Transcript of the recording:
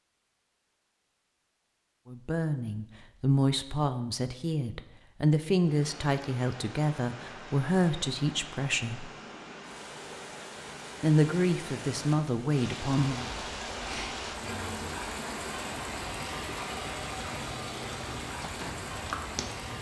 were burning, the moist palms adhered, and the fingers tightly held together were hurt at each pressure. Then the grief of this mother weighed upon him.